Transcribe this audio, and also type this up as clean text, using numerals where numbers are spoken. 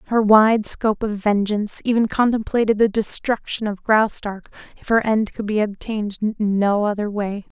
Her wide scope of vengeance even contemplated the destruction of Graustark if her end could be obtained no other way.